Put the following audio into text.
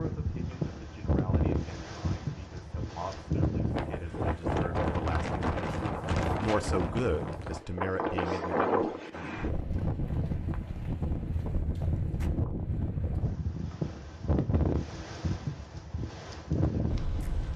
opinion that the generality of mankind be just so obstinately wicked as to deserve everlasting punishment, more so good as to merit being admitted.